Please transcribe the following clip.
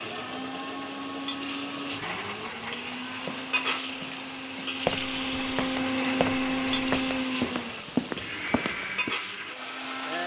(no speech)